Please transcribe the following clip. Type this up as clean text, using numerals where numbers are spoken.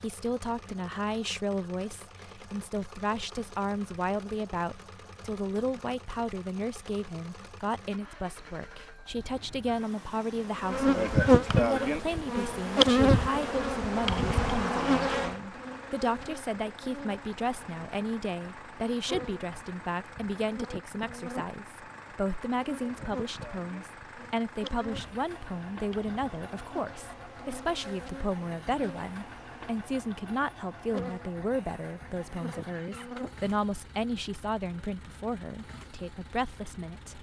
He still talked in a high, shrill voice, and still thrashed his arms wildly about, till the little white powder the nurse gave him got in its best work. She touched again on the poverty of the household, and let it plainly be seen that she had high hopes of the money he was coming to him. The doctor said that Keith might be dressed now any day, that he should be dressed in fact, and began to take some exercise. Both the magazines published poems, and if they published one poem, they would another, of course, especially if the poem were a better one, and Susan could not help feeling that they were better, those poems of hers, than almost any she saw there in print before her. Take a breathless minute.